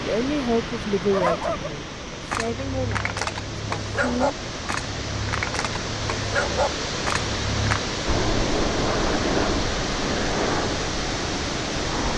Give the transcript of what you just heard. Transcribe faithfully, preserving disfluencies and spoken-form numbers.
The only hope is liberating you, saving your life.